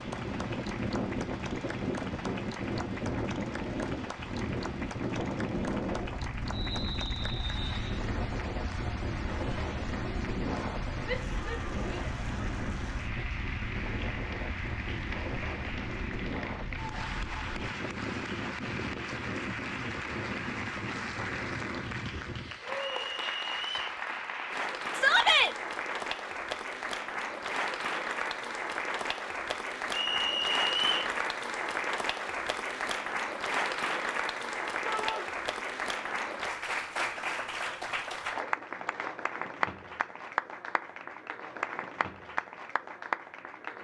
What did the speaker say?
(no speech)